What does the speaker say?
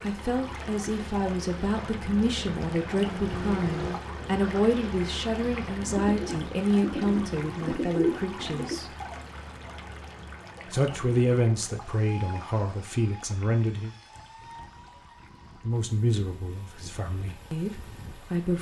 I felt as if I was about the commission of a dreadful crime, and avoided with shuddering anxiety any encounter with my fellow creatures. Such were the events that preyed on the heart of Felix and rendered him the most miserable of his family. I